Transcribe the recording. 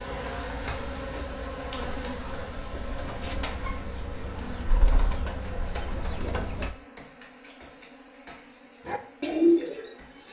(no speech)